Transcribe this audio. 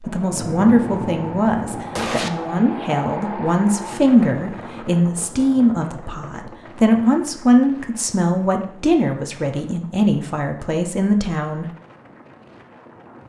But the most wonderful thing was that one held one's finger in the steam of the pot, then at once one could smell what dinner was ready in any fireplace in the town.